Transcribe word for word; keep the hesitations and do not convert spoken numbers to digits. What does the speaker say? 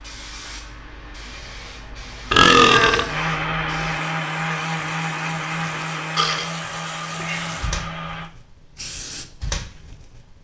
(no speech)